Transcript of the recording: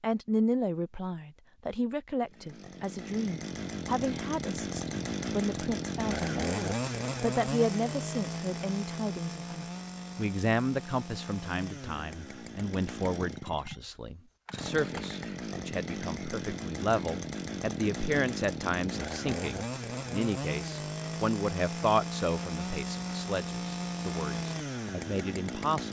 And Ninillo replied that he recollected as a dream having had a sister when the prince found her, but that he had never since heard any tidings of her. We examined the compass from time to time and went forward cautiously. The surface, which had become perfectly level, had the appearance at times of sinking. In any case, one would have thought so from the pace of the sledges. The words had made it impossible